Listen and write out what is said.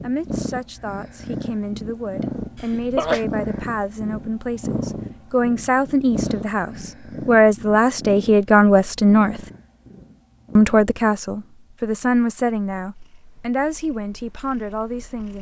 Amidst such thoughts he came into the wood, and made his way by the paths and open places, going south and east of the house, whereas the last day he had gone west and north, toward the castle, for the sun was setting now. And as he went he pondered all these things